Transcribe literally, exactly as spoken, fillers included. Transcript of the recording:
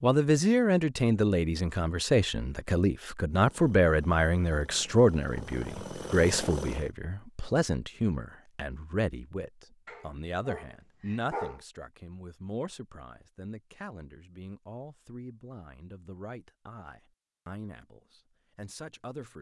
While the vizier entertained the ladies in conversation, the caliph could not forbear admiring their extraordinary beauty, graceful behavior, pleasant humor, and ready wit. On the other hand, nothing struck him with more surprise than the calendars being all three blind of the right eye, pineapples, and such other fruits